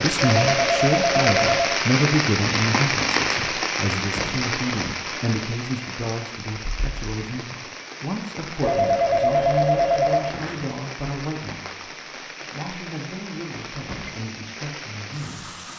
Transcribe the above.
This man showed piety, never beginning in the hunting season, as it is too heating, and occasions the dogs to be perpetually drinking. Once a fortnight is often enough to wash any dog but a white one. Washing has very little appearance and construction is easy.